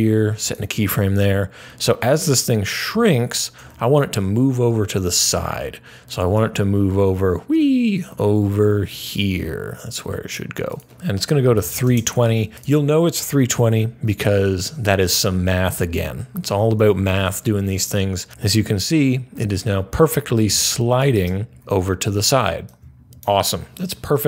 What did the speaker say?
here, setting a keyframe there. So as this thing shrinks, I want it to move over to the side. So I want it to move over, over here. That's where it should go. And it's gonna go to 320. You'll know it's 320 because that is some math again. It's all about math doing these things. As you can see, it is now perfectly sliding over to the side. Awesome, that's perfect.